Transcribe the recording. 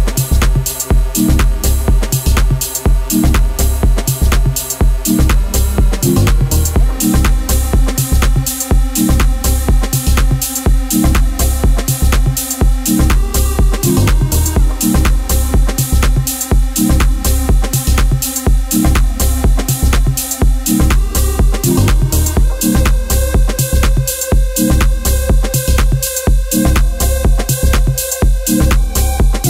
(no speech)